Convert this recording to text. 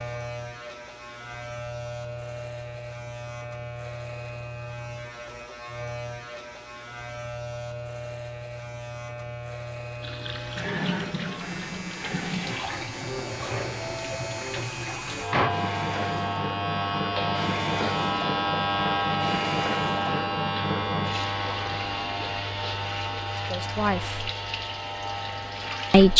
Wife.